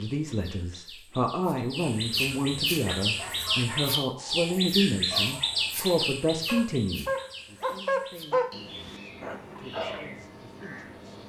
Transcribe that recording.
these letters, her eye running from one to the other, and her heart swelling with emotion, Crawford thus continued.